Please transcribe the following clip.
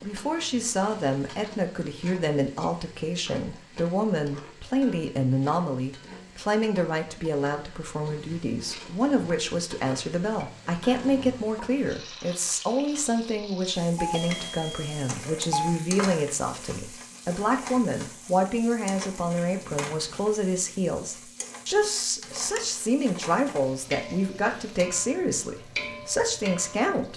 Before she saw them, Edna could hear them in altercation, the woman, plainly an anomaly, claiming the right to be allowed to perform her duties, one of which was to answer the bell. I can't make it more clear. It's only something which I am beginning to comprehend, which is revealing itself to me. A black woman, wiping her hands upon her apron, was close at his heels. Just such seeming trifles that we've got to take seriously. Such things count.